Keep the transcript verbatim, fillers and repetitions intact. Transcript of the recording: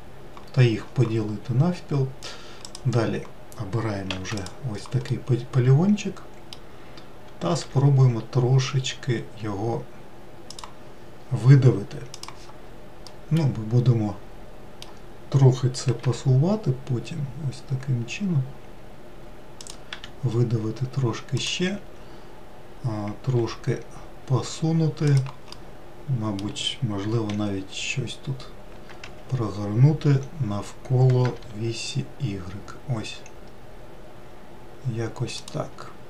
та їх поділити навпіл. Далі обираємо вже ось такий полігончик та спробуємо трошечки його видавити. Ну, ми будемо трохи це посувати потім, ось таким чином. Видавити трошки ще, а, трошки посунути, мабуть, можливо навіть щось тут прогорнути навколо вісі Y. Ось. Якось так.